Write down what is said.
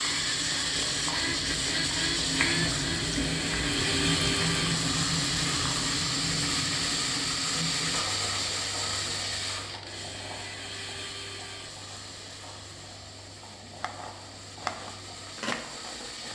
(no speech)